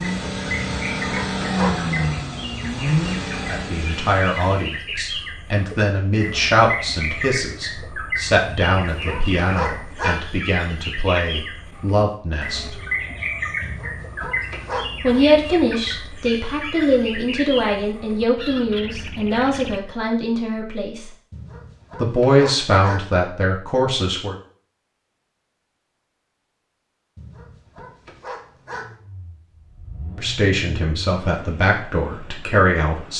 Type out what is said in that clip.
at the entire audience, and then amid shouts and hisses, sat down at the piano and began to play Love Nest. When he had finished, they packed the linen into the wagon and yoked the mules, and Nausicaa climbed into her place. The boys found that their courses were stationed himself at the back door to carry out